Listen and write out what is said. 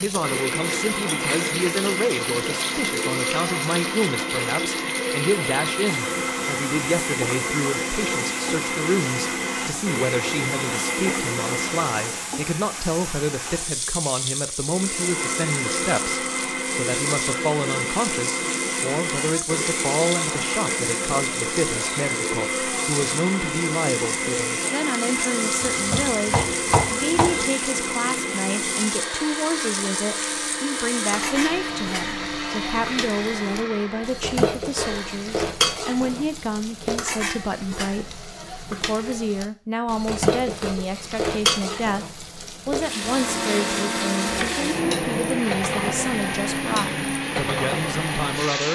His honor will come simply because he is in a rage or suspicious on account of my illness, perhaps, and he'll dash in, as he did yesterday, through Patience search the rooms, to see whether she hadn't escaped him on the sly. He could not tell whether the fit had come on him at the moment he was descending the steps, so that he must have fallen unconscious, or whether it was the fall and the shock that had caused the fit of Smerdyakov, who was known to be liable to them. Then on entering a certain village, he bade me take his clasp knife and get 2 horses with it, and bring back the knife to him. So Captain Bill was led away by the chief of the soldiers, and when he had gone, the king said to Button-Bright, the poor vizier, now almost dead from the expectation of death, was at once carried to the king, and then he repeated the news that his son had just brought. But again, some time or other,